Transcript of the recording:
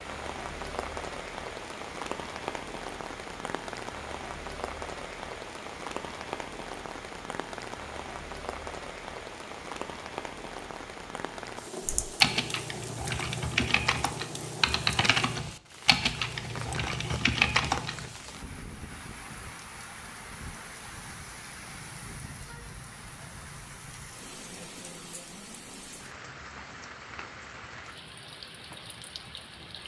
(no speech)